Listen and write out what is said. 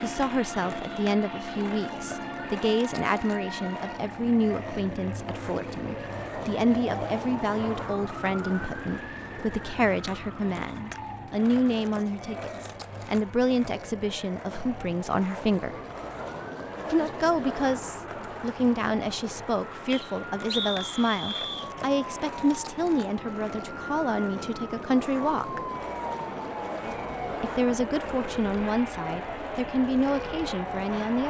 She saw herself, at the end of a few weeks, the gaze and admiration of every new acquaintance at Fullerton, the envy of every valued old friend in Putney, with a carriage at her command, a new name on her tickets, and a brilliant exhibition of hoop rings on her finger. "I cannot go because," looking down as she spoke, fearful of Isabella's smile, "I expect Miss Tilney and her brother to call on me to take a country walk." If there is good fortune on one side, there can be no occasion for any on the other.